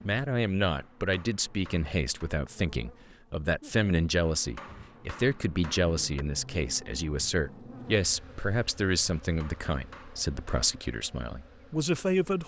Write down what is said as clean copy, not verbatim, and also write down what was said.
Mad I am not, but I did speak in haste without thinking. Of that feminine jealousy. If there could be jealousy in this case, as you assert. Yes, perhaps there is something of the kind, said the prosecutor, smiling. Was a favoured